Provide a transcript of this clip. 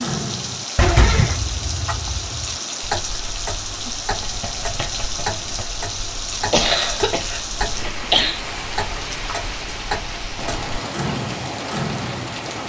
(no speech)